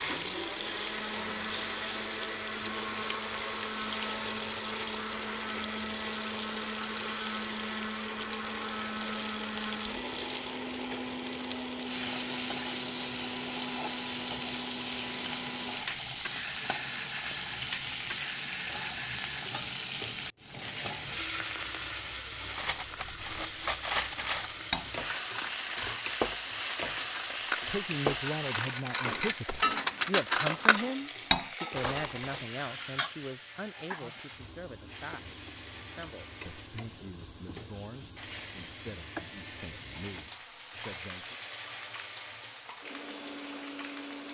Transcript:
taking which Ronald had not anticipated. You have come from him? She could imagine nothing else, and she was unable to preserve a disguise. She trembled. But thank you, Miss Thorne, instead of you thanking me, said Duncan.